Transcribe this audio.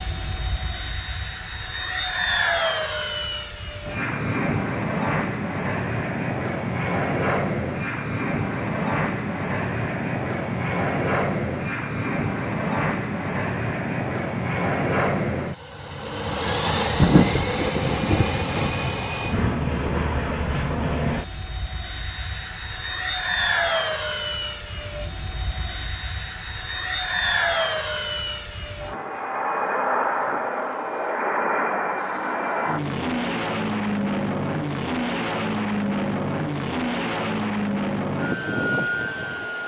(no speech)